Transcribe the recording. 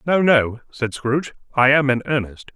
"No, no," said Scrooge. "I am in earnest.